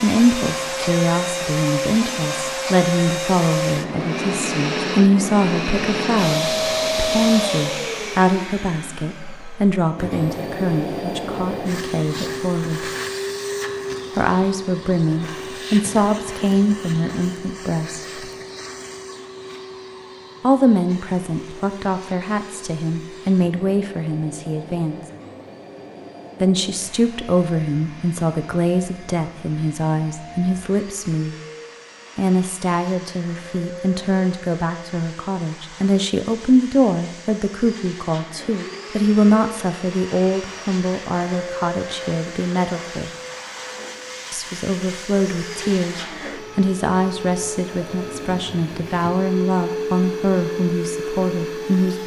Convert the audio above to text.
An impulse of curiosity and of interest led him to follow her at a distance, and he saw her pick a flower, pansy, out of her basket and drop it into the current which caught and carried it forward. Her eyes were brimming, and sobs came from her infant breast. All the men present plucked off their hats to him and made way for him as he advanced. Then she stooped over him and saw the glaze of death in his eyes, and his lips moved. Anna staggered to her feet and turned to go back to her cottage, and as she opened the door, heard the cuckoo call too, but he will not suffer the old, humble Arler cottage here to be meddled with. This was overflowed with tears, and his eyes rested with an expression of devouring love on her whom he supported, and whose